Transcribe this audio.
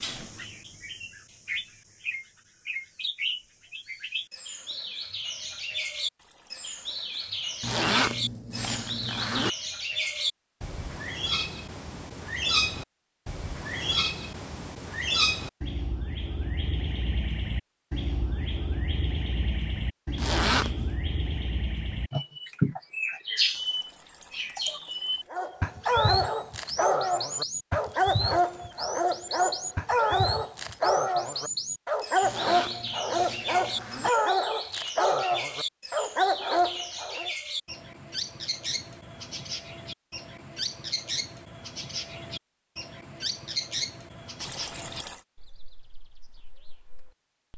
(no speech)